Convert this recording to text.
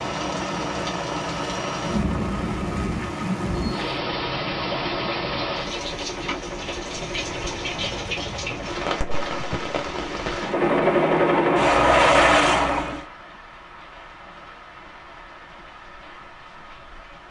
(no speech)